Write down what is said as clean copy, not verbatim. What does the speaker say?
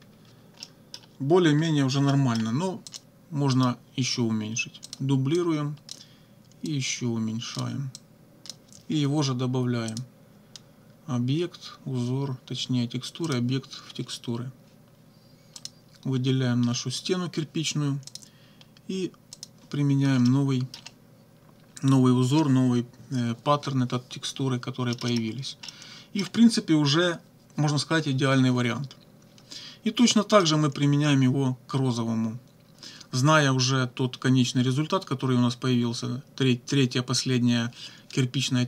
более-менее уже нормально, но можно еще уменьшить. Дублируем и еще уменьшаем. И его же добавляем. Объект, узор, точнее текстуры, объект в текстуры. Выделяем нашу стену кирпичную и применяем новый узор, новый паттерн от текстуры, которые появились. И в принципе уже, можно сказать, идеальный вариант. И точно так же мы применяем его к розовому. Зная уже тот конечный результат, который у нас появился, третья последняя кирпичная